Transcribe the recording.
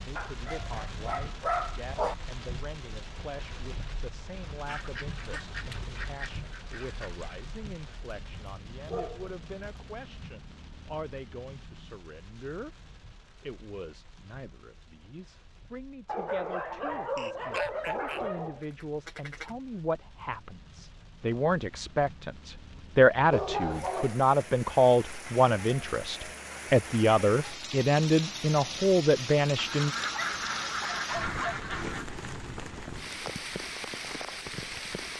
They could live on life, death, and the rending of flesh with the same lack of interest and compassion. With a rising inflection on the end, it would have been a question. Are they going to surrender? It was neither of these. Bring me together two of these hypothetical individuals and tell me what happens. They weren't expectant. Their attitude could not have been called one of interest. At the other, it ended in a hole that vanished in...